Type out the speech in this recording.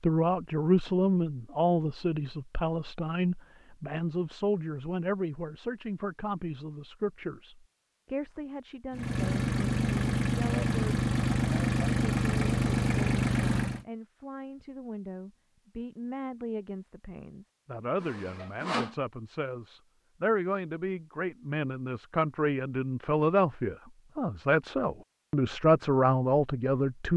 throughout Jerusalem and all the cities of Palestine. Bands of soldiers went everywhere, searching for copies of the Scriptures. Scarcely had she done so, and flying to the window, beat madly against the panes. That other young man gets up and says, "There are going to be great men in this country and in Philadelphia." "Oh, is that so?" Who struts around altogether too